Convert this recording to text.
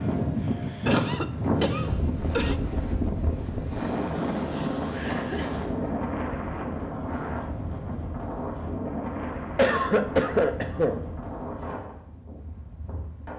(no speech)